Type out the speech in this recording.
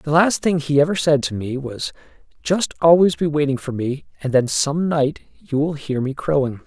The last thing he ever said to me was, "Just always be waiting for me, and then some night you will hear me crowing."